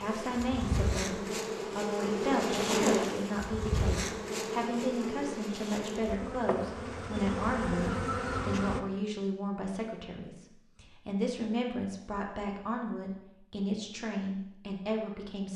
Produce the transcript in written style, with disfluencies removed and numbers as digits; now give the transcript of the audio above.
Perhaps I may, said Bert, although he felt that surely it would not be the case, having been accustomed to much better clothes when at Arnwood than what were usually worn by secretaries. And this remembrance brought back Arnwood in its train, and Edward became